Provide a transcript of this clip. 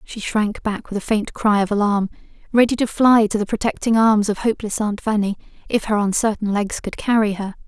She shrank back with a faint cry of alarm, ready to fly to the protecting arms of hopeless Aunt Fanny, if her uncertain legs could carry her.